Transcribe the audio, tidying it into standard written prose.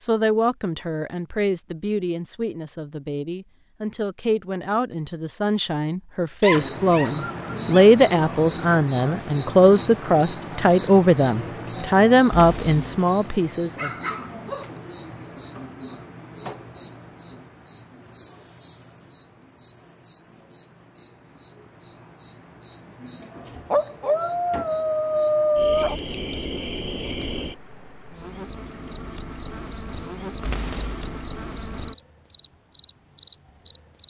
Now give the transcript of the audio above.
So they welcomed her and praised the beauty and sweetness of the baby until Kate went out into the sunshine, her face glowing. Lay the apples on them and close the crust tight over them. Tie them up in small pieces of...